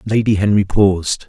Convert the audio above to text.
Lady Henry paused.